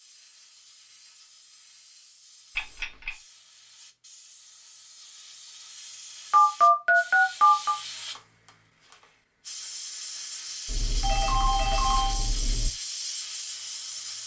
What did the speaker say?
(no speech)